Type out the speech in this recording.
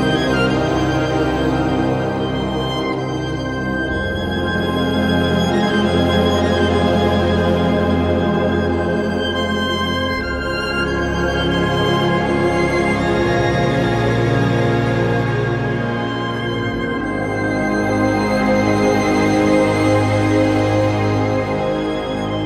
(no speech)